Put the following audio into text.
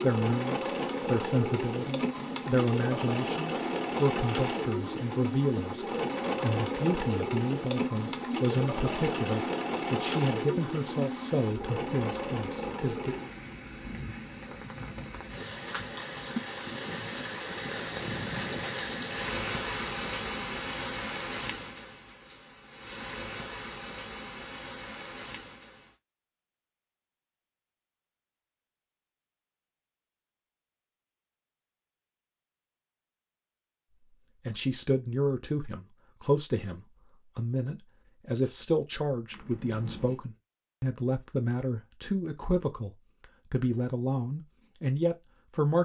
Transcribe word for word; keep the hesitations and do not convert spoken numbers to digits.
Their moods, their sensibility, their imagination, were conductors and revealers, and the beauty of May Belmont was in particular that she had given herself so to his house, his de- and she stood nearer to him, close to him, a minute, as if still charged with the unspoken. Had left the matter too equivocal to be let alone, and yet, for Mark